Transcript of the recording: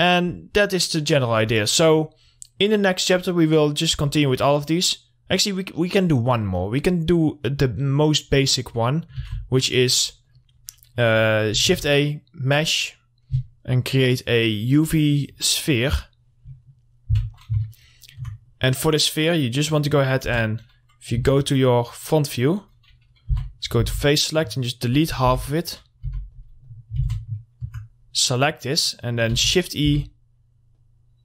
And that is the general idea. So in the next chapter, we will just continue with all of these. Actually, we can do one more. We can do the most basic one, which is Shift A, mesh, and create a UV sphere. And for the sphere, you just want to go ahead and if you go to your front view, let's go to face select and just delete half of it. Select this and then Shift E